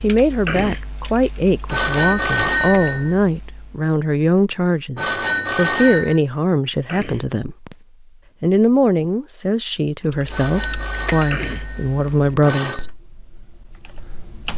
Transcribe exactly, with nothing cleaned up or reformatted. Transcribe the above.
He made her back quite ache with walking all night round her young chargins, for fear any harm should happen to them. And in the morning says she to herself, "Why, and what of my brothers?"